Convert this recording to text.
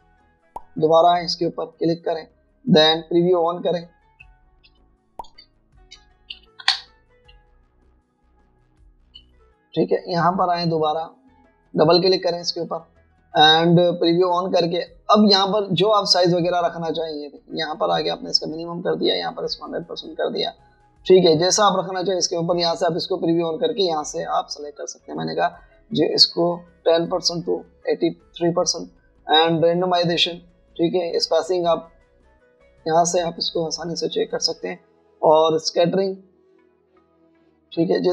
दोबारा इसके ऊपर क्लिक करें, देन प्रीव्यू ऑन करें। ठीक है, यहाँ पर आए, दोबारा डबल क्लिक करें इसके ऊपर एंड प्रीव्यू ऑन करके अब यहाँ पर जो आप साइज वगैरह रखना चाहिए, यहाँ पर आके आपने इसका मिनिमम कर दिया, यहाँ पर इसको 100% कर दिया। ठीक है, जैसा आप रखना चाहिए इसके ऊपर, यहाँ से आप इसको प्रीव्यू ऑन करके यहाँ से आप सेलेक्ट कर सकते हैं। मैंने कहा जो इसको 10% टू 83% एंड रेंडमाइजेशन, ठीक है, स्पेसिंग आप यहाँ से आप इसको आसानी से चेक कर सकते हैं और स्कैटरिंग, ठीक है।